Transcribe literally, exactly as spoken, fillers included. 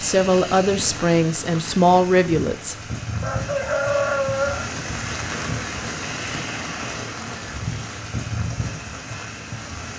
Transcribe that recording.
several other springs and small rivulets.